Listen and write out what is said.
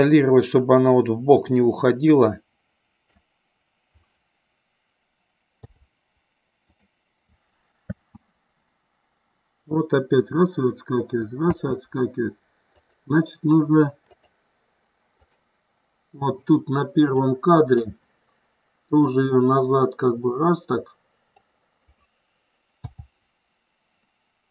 Изолировать, чтобы она вот в бок не уходила. Вот опять раз и отскакивает, раз и отскакивает. Значит, нужно вот тут на первом кадре тоже ее назад как бы раз так.